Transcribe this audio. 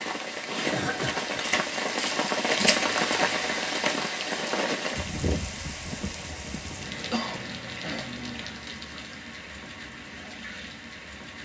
(no speech)